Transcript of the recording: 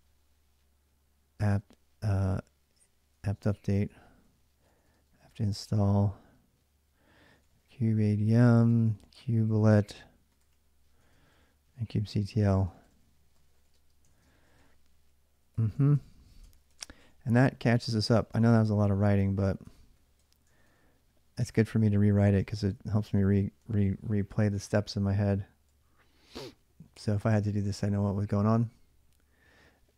apt update, apt install, kubeadm, kubelet, and kubectl. And that catches us up. I know that was a lot of writing, but it's good for me to rewrite it because it helps me replay the steps in my head. So if I had to do this, I know what was going on.